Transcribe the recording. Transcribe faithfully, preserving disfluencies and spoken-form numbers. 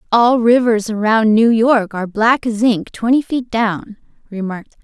All rivers around New York are black as ink twenty feet down, remarked